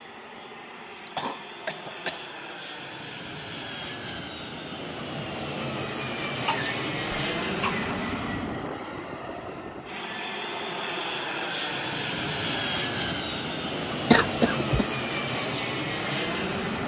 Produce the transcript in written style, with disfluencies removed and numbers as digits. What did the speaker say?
(no speech)